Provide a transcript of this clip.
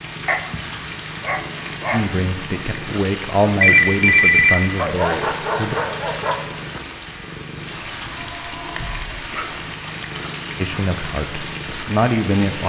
and dreamed they kept awake all night waiting for the sons of Boreas. Of heart. So not even if